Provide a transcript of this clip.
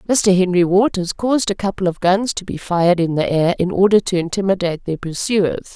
Mr. Henry Waters caused a couple of guns to be fired in the air in order to intimidate their pursuers.